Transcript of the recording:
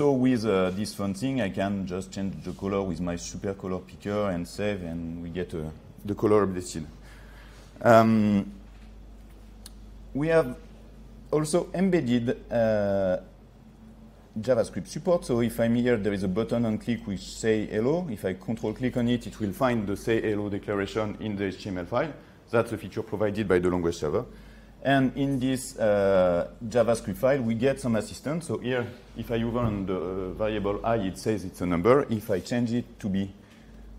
So with this founting, I can just change the color with my super color picker and save, and we get the color updated. We have also embedded JavaScript support. So if I'm here, there is a button on click which say hello. If I control click on it, it will find the say hello declaration in the HTML file. That's a feature provided by the language server. And in this JavaScript file, we get some assistance. So here, if I hover on the variable I, it says it's a number. If I change it to be